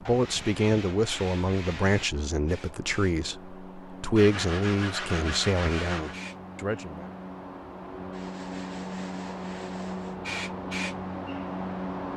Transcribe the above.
Bullets began to whistle among the branches and nip at the trees. Twigs and leaves came sailing down, dredging them.